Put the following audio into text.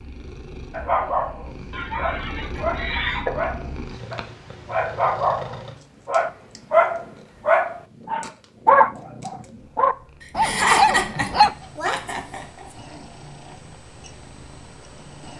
(no speech)